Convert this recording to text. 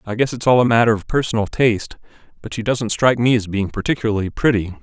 I guess it's all a matter of personal taste, but she doesn't strike me as being particularly pretty.